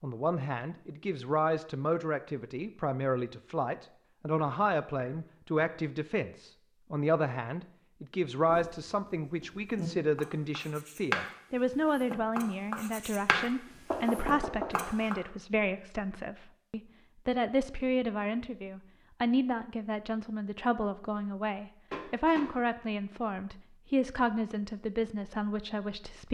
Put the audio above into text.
On the one hand, it gives rise to motor activity, primarily to flight, and on a higher plane, to active defense. On the other hand, it gives rise to something which we consider the condition of fear. There was no other dwelling near in that direction, and the prospect of command it was very extensive. That at this period of our interview, I need not give that gentleman the trouble of going away. If I am correctly informed, he is cognizant of the business on which I wish to speak.